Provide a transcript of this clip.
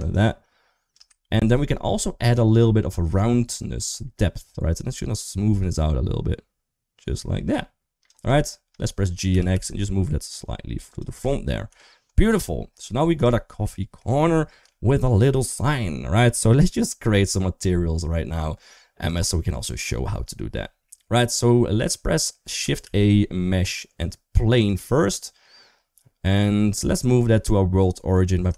like that. And then we can also add a little bit of a roundness depth, right? So let's just smooth this out a little bit, just like that. All right, let's press G and X and just move that slightly through the front there. Beautiful. So now we got a coffee corner with a little sign, right? So let's just create some materials right now, so we can also show how to do that. Right, so let's press Shift A, mesh and plane first. And let's move that to our world origin by